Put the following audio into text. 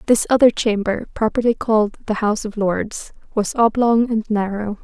This other chamber, properly called the House of Lords, was oblong and narrow.